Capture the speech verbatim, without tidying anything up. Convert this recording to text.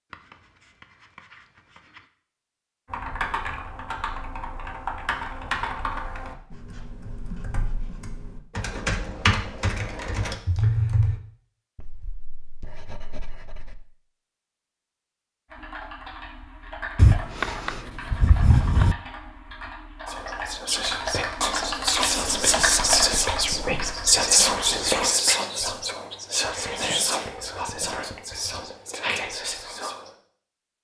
(no speech)